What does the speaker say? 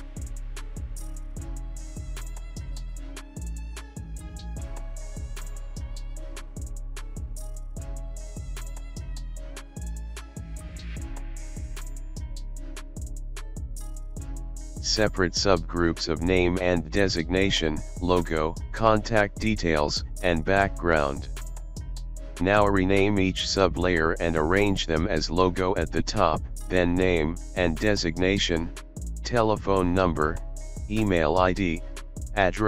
Separate subgroups of name and designation, logo, contact details, and background. Now rename each sublayer and arrange them as logo at the top, then name and designation, telephone number, email ID, address.